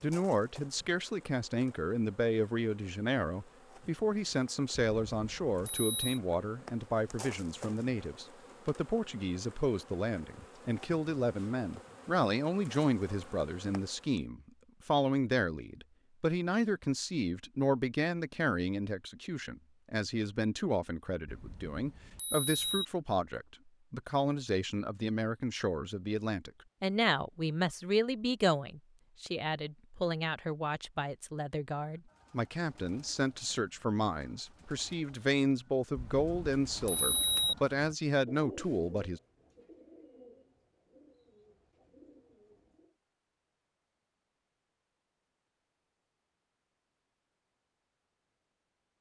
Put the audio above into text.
De Noort had scarcely cast anchor in the Bay of Rio de Janeiro before he sent some sailors on shore to obtain water and buy provisions from the natives. But the Portuguese opposed the landing and killed 11 men. Raleigh only joined with his brothers in the scheme, following their lead, but he neither conceived nor began the carrying and execution, as he has been too often credited with doing, of this fruitful project, the colonization of the American shores of the Atlantic. "And now we must really be going," she added, pulling out her watch by its leather guard. "My captain, sent to search for mines, perceived veins both of gold and silver, but as he had no tool but his